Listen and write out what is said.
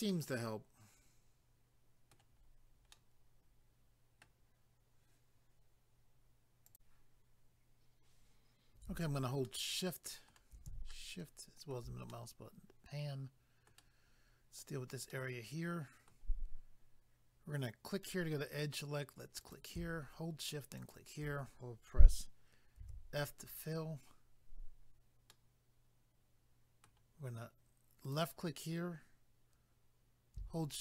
seems to help. Okay, I'm going to hold shift as well as the middle mouse button to pan. Let's deal with this area here. We're going to click here to go to edge select. Let's click here, hold shift and click here. We'll press F to fill. We're going to left click here, hold